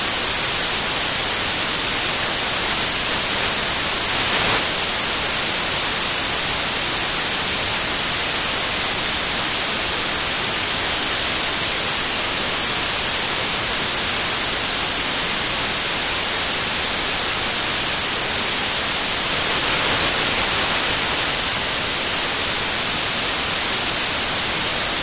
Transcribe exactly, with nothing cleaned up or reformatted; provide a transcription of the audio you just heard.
(no speech)